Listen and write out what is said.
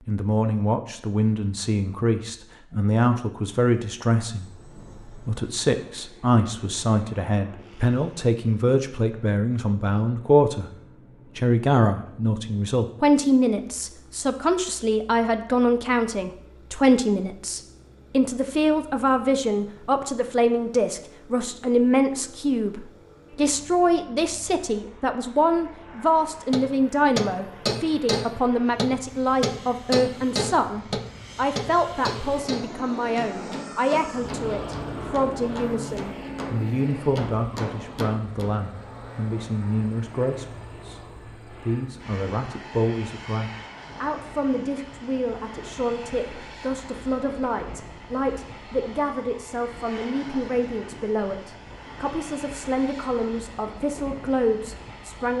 In the morning watch the wind and sea increased, and the outlook was very distressing. But at 6, ice was sighted ahead. Pennell taking verge plate bearings on bow and quarter. Cherry-Garrard noting result. 20 minutes. Subconsciously I had gone on counting. 20 minutes. Into the field of our vision, up to the flaming disc, rushed an immense cube. Destroy this city that was one vast and living dynamo, feeding upon the magnetic life of earth and sun. I felt that pulsing become my own. I echoed to it, throbbed in unison. In the uniform dark reddish brown of the land can be seen numerous grey spots. These are erratic boulders of ground. Out from the disked wheel at its shorn tip gushed a flood of light that gathered itself from the leaping radiance below it. Copies of slender columns of thistled globes sprang